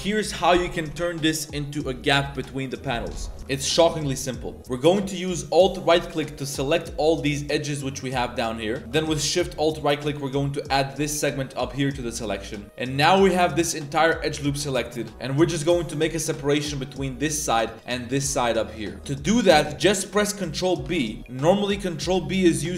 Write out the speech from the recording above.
Here's how you can turn this into a gap between the panels. It's shockingly simple. We're going to use Alt right click to select all these edges which we have down here. Then with Shift Alt right click, we're going to add this segment up here to the selection. And now we have this entire edge loop selected, and we're just going to make a separation between this side and this side up here. To do that, just press Ctrl B. Normally Ctrl B is used